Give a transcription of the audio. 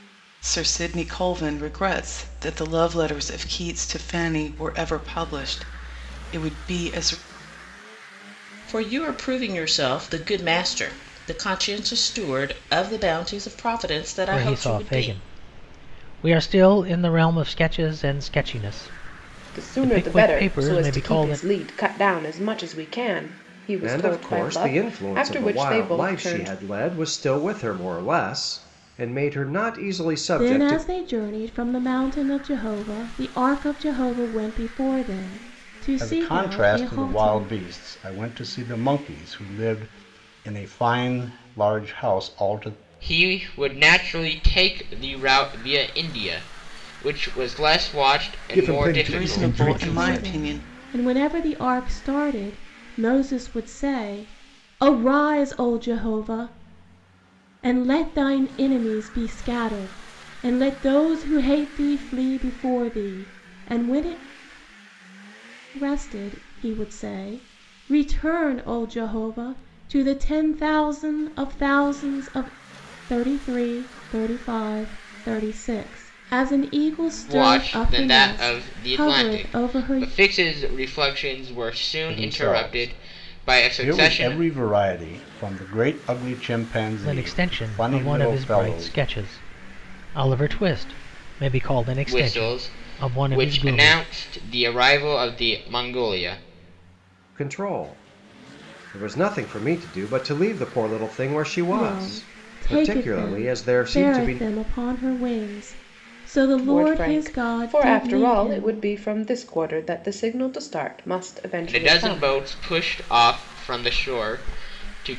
Sir Sidney Colvin regrets that the love letters of Keats to Fanny were ever published. It would be as... For you are proving yourself the good master, the conscientious steward of the bounties of Providence that I hoped you would be. We are still in the realm of sketches and sketchiness. The sooner the better, so as to keep his lead cut down as much as we can. He was and of course the influence of the wild life she had led was still with her more or less, and made her not easily subject to... Then as they journeyed from the mountain of Jehovah, the ark of Jehovah went before them. As a contrast to the wild beasts, I went to see the monkeys who lived in a fine large house all to... He would naturally take the route via India, which was less watched and more difficult, in my opinion. And whenever the ark started, Moses would say, "Arise, O Jehovah, and let thine enemies be scattered, and let those who hate thee flee before thee." And when it rested, he would say, "Return, O Jehovah, to the 10,000 of thousands of 33, 35, 36. As an eagle stirs up the nest, of the Atlantic, over her... But Fix's reflections were soon interrupted by a succession... Here was every variety, from the great ugly chimpanzee... An extension of one of his bright sketches. Oliver Twist may be called an extension of one of his which announced the arrival of the Mongolia. Control. There was nothing for me to do but to leave the poor little thing where she was. Particularly as there seemed to be... them upon her wings. So the Lord his God... For after all, it would be from this quarter that the signal to start must eventually come. And a dozen boats pushed off from the shore to